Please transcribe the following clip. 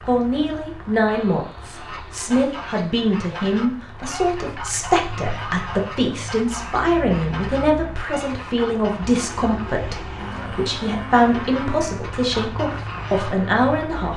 For nearly 9 months, Smith had been to him a sort of spectre at the feast, inspiring him with an ever-present feeling of discomfort, which he had found impossible to shake off. Of an hour and a half